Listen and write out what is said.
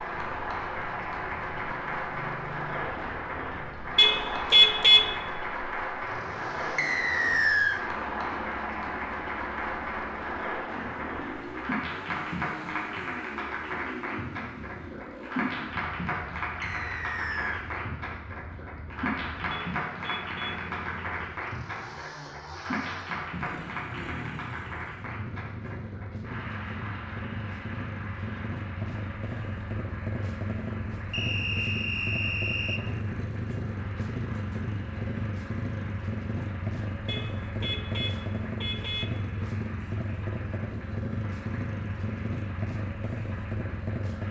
(no speech)